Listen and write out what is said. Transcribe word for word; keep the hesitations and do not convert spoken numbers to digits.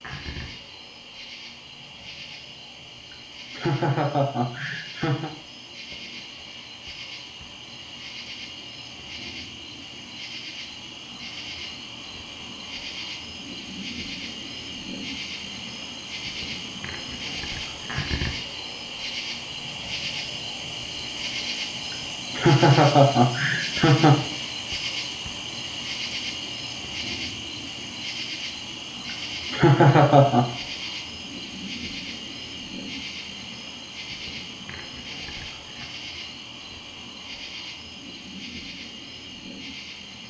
(no speech)